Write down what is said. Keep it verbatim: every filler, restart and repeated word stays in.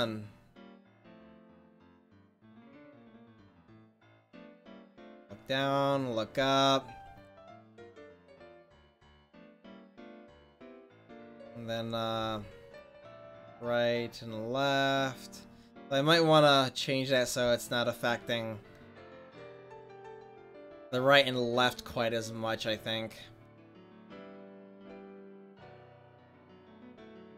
man. Look down, look up. And then, uh, right and left. I might want to change that so it's not affecting the right and left quite as much, I think.